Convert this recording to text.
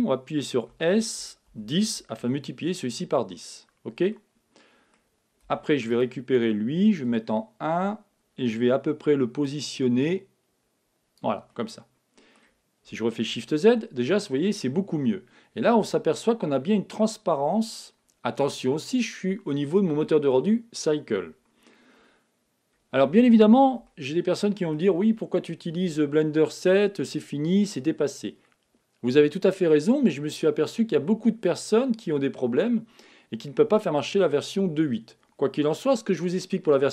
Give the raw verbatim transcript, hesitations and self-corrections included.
On va appuyer sur S, dix, afin de multiplier celui-ci par dix. OK? Après, je vais récupérer lui, je vais mettre en un, et je vais à peu près le positionner, voilà, comme ça. Si je refais Shift Z, déjà, vous voyez, c'est beaucoup mieux. Et là, on s'aperçoit qu'on a bien une transparence. Attention, si je suis au niveau de mon moteur de rendu Cycle. Alors, bien évidemment, j'ai des personnes qui vont me dire, oui, pourquoi tu utilises Blender sept, c'est fini, c'est dépassé. Vous avez tout à fait raison, mais je me suis aperçu qu'il y a beaucoup de personnes qui ont des problèmes et qui ne peuvent pas faire marcher la version deux point huit. Quoi qu'il en soit, ce que je vous explique pour la version